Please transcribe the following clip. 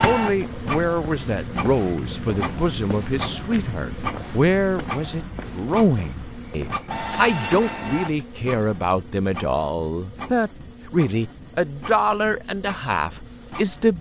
Only where was that rose for the bosom of his sweetheart? Where was it growing? I don't really care about them at all. But really, $1.50 is the